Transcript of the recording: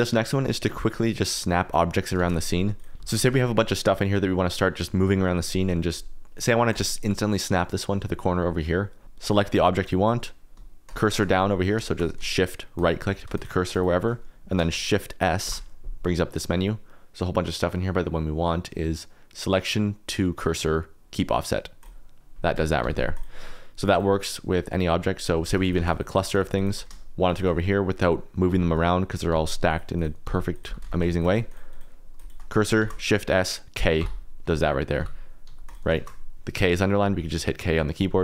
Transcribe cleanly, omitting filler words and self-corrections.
This next one is to quickly just snap objects around the scene. So say we have a bunch of stuff in here that we want to start just moving around the scene, and just say I want to just instantly snap this one to the corner over here. Select the object you want, cursor down over here, so just shift right click to put the cursor wherever, and then shift S brings up this menu. So a whole bunch of stuff in here, but the one we want is selection to cursor, keep offset. That does that right there. So that works with any object. So say we even have a cluster of things, want it to go over here without moving them around because they're all stacked in a perfect, amazing way. Cursor, shift S, K does that right there, right? The K is underlined, we can just hit K on the keyboard.